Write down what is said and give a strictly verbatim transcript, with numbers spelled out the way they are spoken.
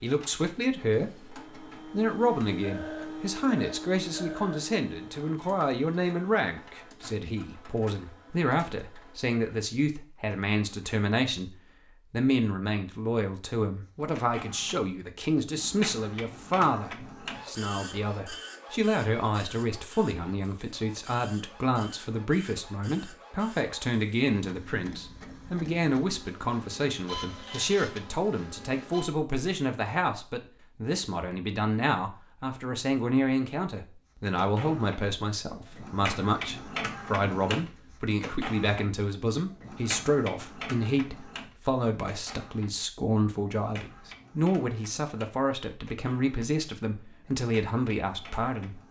He looked swiftly at her, then at Robin again. "His Highness graciously condescended to inquire your name and rank," said he, pausing. Thereafter, seeing that this youth had a man's determination, the men remained loyal to him. "What if I could show you the King's dismissal of your father?" snarled the other. She allowed her eyes to rest fully on young Fitzooth's ardent glance for the briefest moment. Carfax turned again to the Prince, and began a whispered conversation with him. The Sheriff had told him to take forcible possession of the house, but this might only be done now, after a sanguinary encounter. "Then I will hold my post myself, Master Much," cried Robin, putting it quickly back into his bosom. He strode off in heat, followed by Stuteley's scornful gibings. Nor would he suffer the forester to become repossessed of them until he had humbly asked pardon.